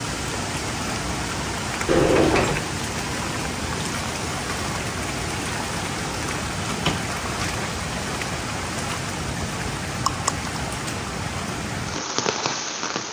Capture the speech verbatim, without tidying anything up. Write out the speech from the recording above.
(no speech)